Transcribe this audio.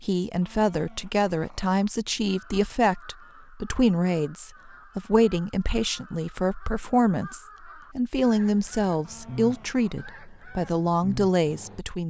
He and Feather together at times achieved the effect, between raids, of waiting impatiently for a performance, and feeling themselves ill treated by the long delays between